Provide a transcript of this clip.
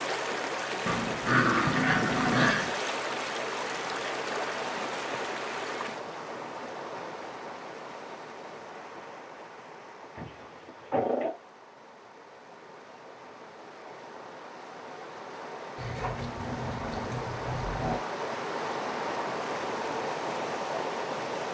(no speech)